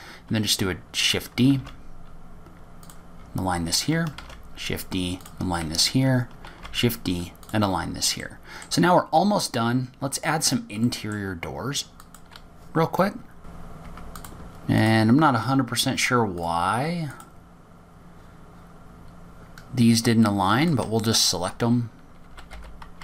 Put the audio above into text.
and then just do a Shift D, and align this here, Shift D, align this here, Shift D, and align this here. So now we're almost done. Let's add some interior doors real quick. And I'm not 100% sure why these didn't align, but we'll just select them